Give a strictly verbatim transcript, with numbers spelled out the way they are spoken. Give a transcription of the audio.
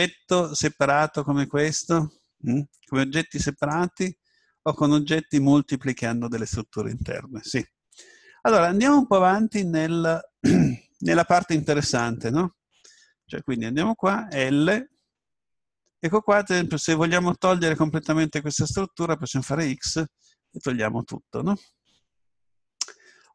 oggetto separato come questo, mm? come oggetti separati o con oggetti multipli che hanno delle strutture interne. Sì. Allora, andiamo un po' avanti nel, nella parte interessante, no? Cioè, quindi andiamo qua, L. Ecco qua, ad esempio, se vogliamo togliere completamente questa struttura, possiamo fare X e togliamo tutto, no?